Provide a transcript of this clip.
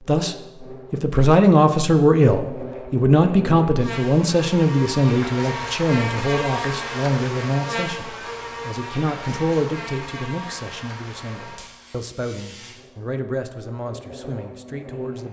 Thus, if the presiding officer were ill, it would not be competent for one session of the Assembly to elect a chairman to hold office longer than that session, as it cannot control or dictate to the next session of the Assembly. Spouting, and right abreast was a monster swimming straight towards the